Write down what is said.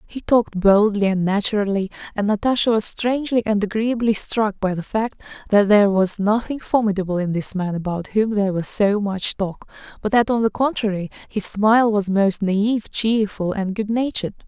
He talked boldly and naturally, and Natasha was strangely and agreeably struck by the fact that there was nothing formidable in this man about whom there was so much talk, but that on the contrary, his smile was most naive, cheerful, and good-natured.